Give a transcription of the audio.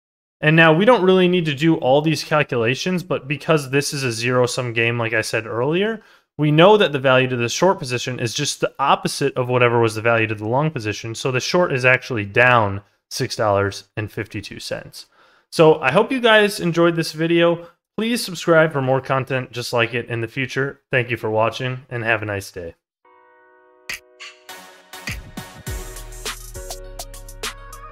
And now we don't really need to do all these calculations, but because this is a zero-sum game, like I said earlier, we know that the value to the short position is just the opposite of whatever was the value to the long position. So the short is actually down $6.52. So I hope you guys enjoyed this video. Please subscribe for more content just like it in the future. Thank you for watching and have a nice day.